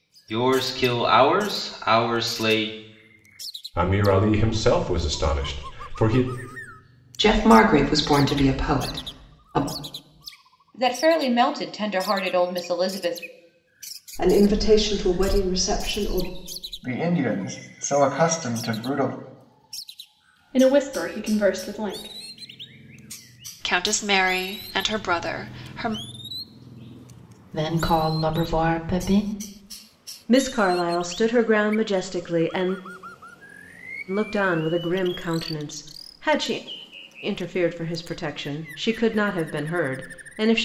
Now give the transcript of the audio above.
Yours kill ours, ours slay. Amir Ali himself was astonished, for he... Jeff Margrave was born to be a poet. That fairly melted tender-hearted old Miss Elizabeth. An invitation to a wedding reception or... The Indians, so accustomed to brutal... In a whisper, he conversed with Link. Countess Mary and her brother, her... Then called l'Abreuvoir Pepin? Miss Carlyle stood her ground majestically and looked on with a grim countenance. Had she interfered for his protection, she could not have been heard, and if